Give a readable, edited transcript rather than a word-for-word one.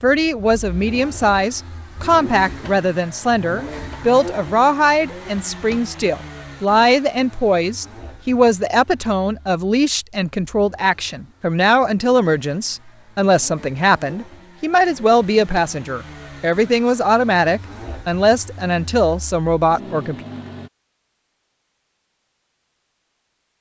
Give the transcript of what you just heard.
Ferdy was of medium size, compact rather than slender, built of rawhide and spring steel. Lithe and poised, he was the epitome of leashed and controlled action. From now until emergence, unless something happened, he might as well be a passenger. Everything was automatic, unless and until some robot or computer